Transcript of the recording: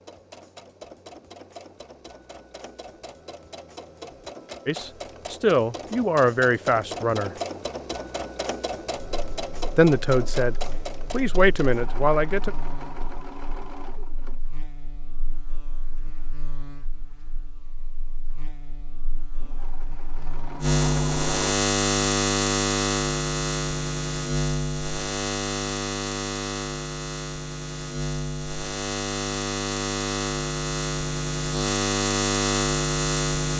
Still, you are a very fast runner." Then the toad said, "Please wait a minute while I get to..."